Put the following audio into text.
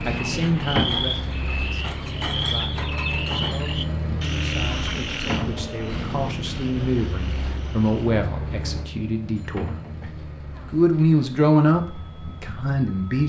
At the same time, the refugees arrived at Malone and besides Crete, which they were cautiously maneuvering from a well-executed detour. Good when he was growing up, kind and beastly.